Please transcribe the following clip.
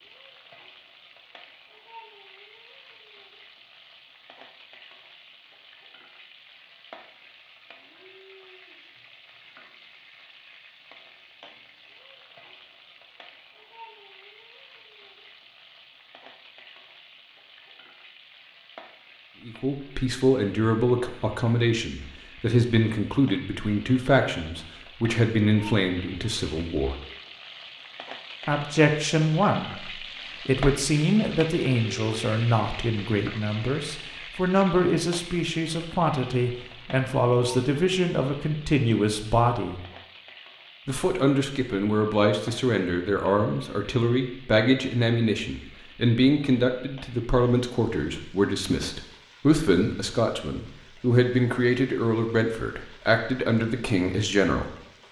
Equal, peaceful, and durable accommodation that has been concluded between two factions which had been inflamed into civil war. Objection 1. It would seem that the angels are not in great numbers, for number is a species of quantity and follows the division of a continuous body. The foot under Skippon were obliged to surrender their arms, artillery, baggage, and ammunition, and being conducted to the Parliament's quarters, were dismissed. Ruthven, a Scotsman, who had been created Earl of Brentford, acted under the king as general.